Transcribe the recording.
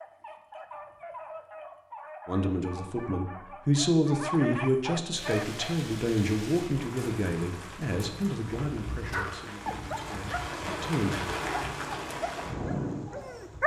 Wonderment of the footman, who saw the three who had just escaped a terrible danger walking together gaily, as, under the guiding pressure of some turned